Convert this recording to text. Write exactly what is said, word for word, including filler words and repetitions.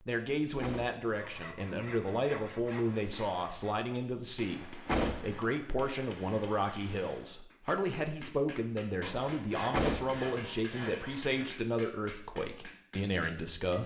Their gaze went in that direction, and under the light of a full moon they saw, sliding into the sea, a great portion of one of the rocky hills. Hardly had he spoken than there sounded the ominous rumble and shaking that presaged another earthquake. In Aaron discussed.